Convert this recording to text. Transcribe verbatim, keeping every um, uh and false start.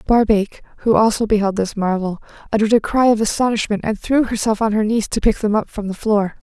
Barbaik, who also beheld this marvel, uttered a cry of astonishment and threw herself on her knees to pick them up from the floor.